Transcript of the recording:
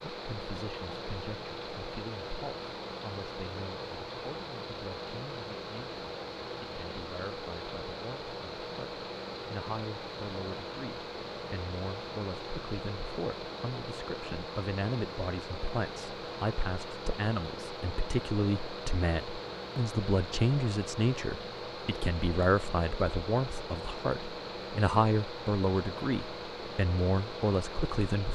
Can physicians conjecture from feeling a pulse unless they know that according to the blood changes its nature, it can be verified by the warmth of its heart in a higher or lower degree, and more or less quickly than before? From the description of inanimate bodies and plants, I passed to animals, and particularly to man. As the blood changes its nature, it can be rarefied by the warmth of the heart in a higher or lower degree, and more or less quickly than before.